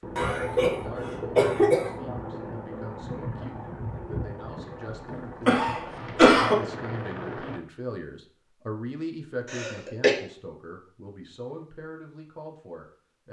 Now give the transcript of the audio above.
become so acute that they now suggest the conclusion that notwithstanding repeated failures, a really effective mechanical stoker will be so imperatively called for